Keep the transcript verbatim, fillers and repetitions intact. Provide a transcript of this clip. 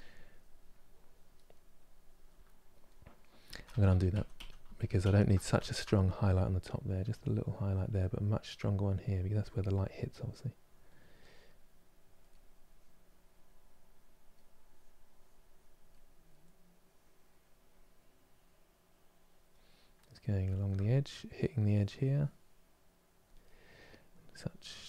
I'm going to undo that because I don't need such a strong highlight on the top there, just a little highlight there, but a much stronger one here because that's where the light hits, obviously. Just going along the edge, hitting the edge here. Such